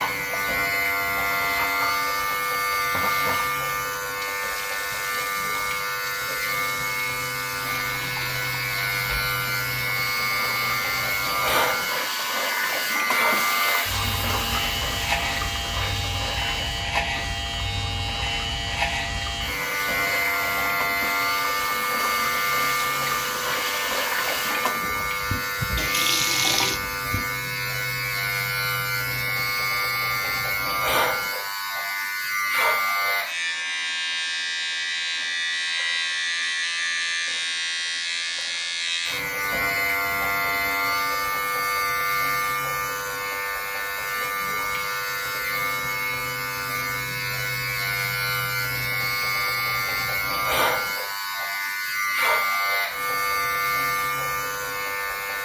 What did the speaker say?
(no speech)